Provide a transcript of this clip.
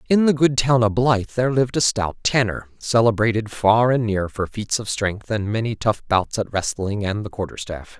In the good town of Blythe there lived a stout tanner, celebrated far and near for feats of strength and many tough bouts at wrestling and the quarterstaff.